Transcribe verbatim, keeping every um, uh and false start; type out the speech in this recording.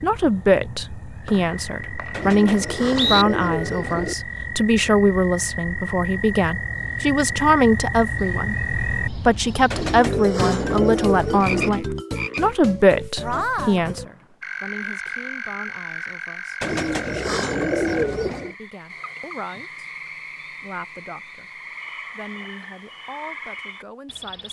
"Not a bit," he answered, running his keen brown eyes over us to be sure we were listening before he began. She was charming to everyone, but she kept everyone a little at arm's length. "Not a bit," he answered, running his keen brown eyes over us to be sure we were listening before he began. "All right," laughed the doctor. "Then we had all better go inside the